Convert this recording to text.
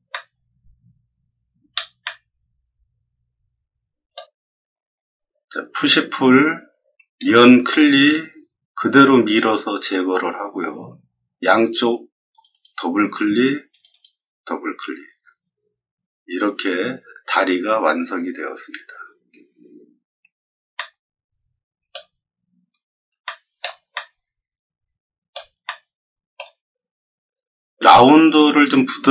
자, 푸시풀 연 클릭 그대로 밀어서 제거를 하고요. 양쪽 더블 클릭 이렇게 다리가 완성이 되었습니다. 라운드를 좀